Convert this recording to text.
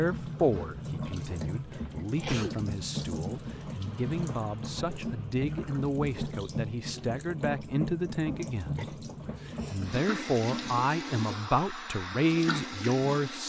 Therefore, he continued, leaping from his stool and giving Bob such a dig in the waistcoat that he staggered back into the tank again, and therefore I am about to raise your